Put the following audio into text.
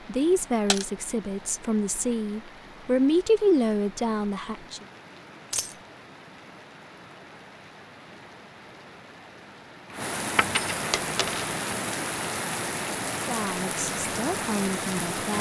These various exhibits from the sea were immediately lowered down the hatches. Clouds still hung from their clouds.